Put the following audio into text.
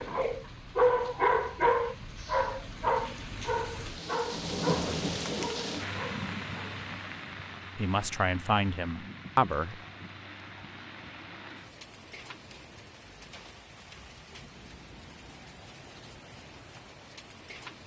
We must try and find him. Robber.